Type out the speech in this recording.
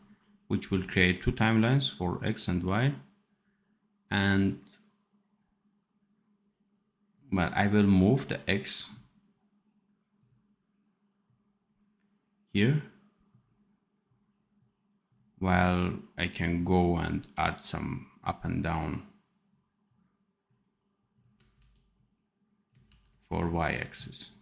which will create two timelines for X and Y. And well, I will move the X here, while I can go and add some up and down for Y axis.